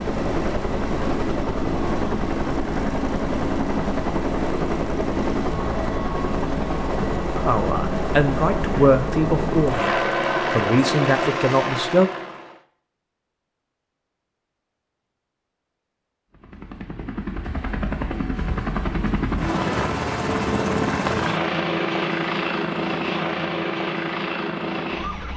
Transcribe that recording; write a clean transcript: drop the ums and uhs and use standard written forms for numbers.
Power and right worthy of all, for reason that it cannot be stopped.